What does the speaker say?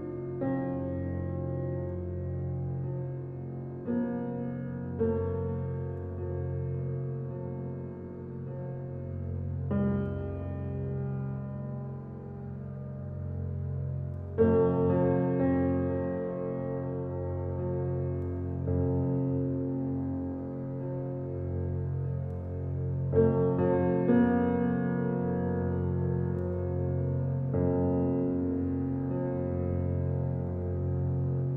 (no speech)